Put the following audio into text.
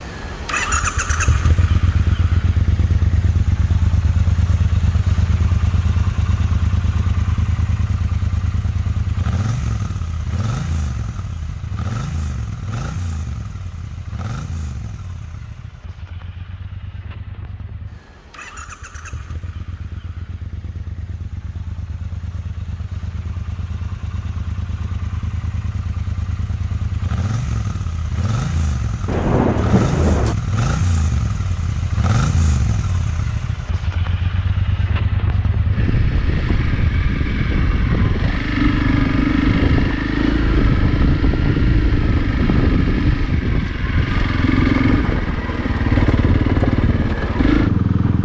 (no speech)